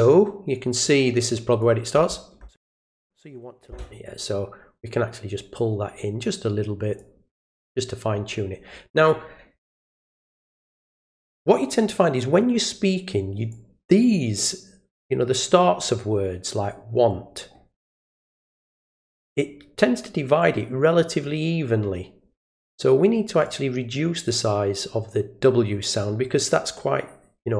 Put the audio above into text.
So you can see this is probably where it starts. So you want to, yeah, so we can actually just pull that in just a little bit, just to fine tune it. Now, what you tend to find is when you're speaking, the starts of words like want, it tends to divide it relatively evenly. So we need to actually reduce the size of the W sound because that's quite,